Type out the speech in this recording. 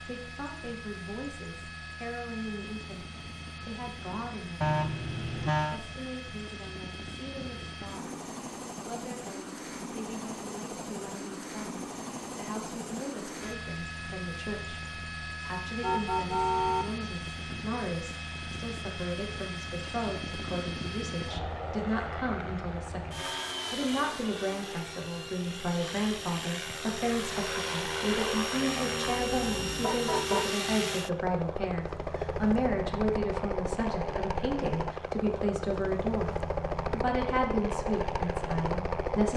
They thought they heard voices caroling in the infinite. They had God in them. Destiny painted on them, sealing the stars. Above their heads, they beheld the lights surrounding the sun. The house was no less fragrant than the church. After the incense, Marius, still separated from his betrothed according to usage, did not come until the second. It had not been a grand festival groomed by a grandfather, a fairy spectacle, with a complete of cherubim and cupids over the heads of the bridal pair, a marriage worthy to form the subject of a painting to be placed over a door. But it had been sweet and silent,